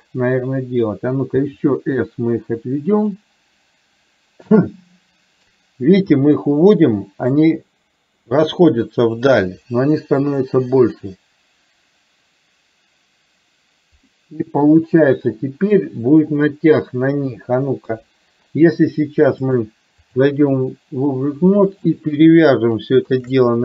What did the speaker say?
наверное, делать. А ну-ка еще S мы их отведем. Видите, мы их уводим, они расходятся вдаль, но они становятся больше. И получается, теперь будет натяг на них. А ну-ка, если сейчас мы зайдем в облик нот и перевяжем все это дело